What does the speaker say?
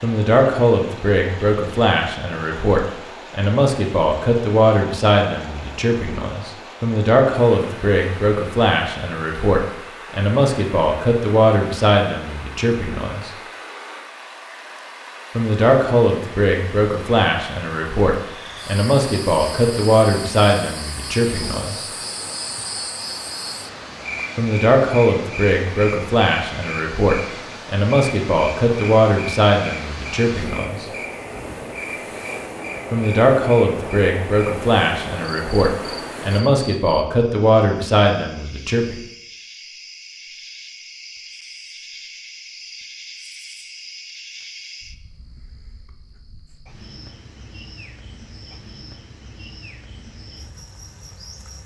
From the dark hull of the brig broke a flash and a report, and a musket ball cut the water beside them with a chirping noise. From the dark hull of the brig broke a flash and a report, and a musket ball cut the water beside them with a chirping noise. From the dark hull of the brig broke a flash and a report, and a musket ball cut the water beside them with a chirping noise. From the dark hull of the brig broke a flash and a report, and a musket ball cut the water beside them with a chirping noise. From the dark hull of the brig broke a flash and a report, and a musket ball cut the water beside them with a chirping.